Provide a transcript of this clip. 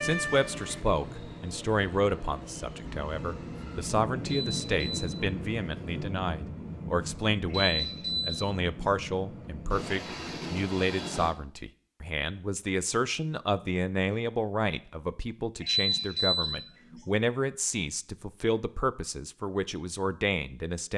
Since Webster spoke, and Story wrote upon the subject, however, the sovereignty of the states has been vehemently denied, or explained away, as only a partial, imperfect, mutilated sovereignty. On the other hand was the assertion of the inalienable right of a people to change their government whenever it ceased to fulfill the purposes for which it was ordained and established.